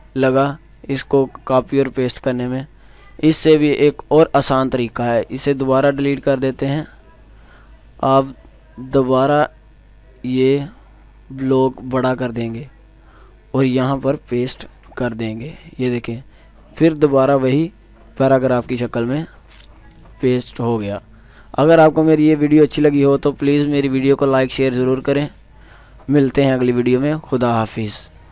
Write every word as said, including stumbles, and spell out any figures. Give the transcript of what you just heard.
लगा इसको कॉपी और पेस्ट करने में। इससे भी एक और आसान तरीका है, इसे दोबारा डिलीट कर देते हैं। आप दोबारा ये ब्लॉक बड़ा कर देंगे और यहाँ पर पेस्ट कर देंगे, ये देखें, फिर दोबारा वही पैराग्राफ की शक्ल में पेस्ट हो गया। अगर आपको मेरी ये वीडियो अच्छी लगी हो तो प्लीज़ मेरी वीडियो को लाइक शेयर ज़रूर करें। मिलते हैं अगली वीडियो में। खुदा हाफिज़।